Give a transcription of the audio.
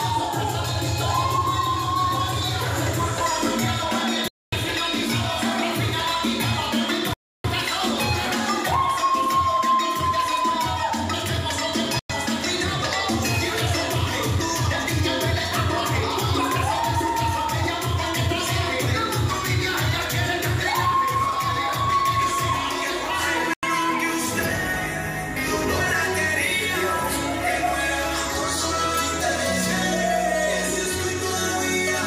(no speech)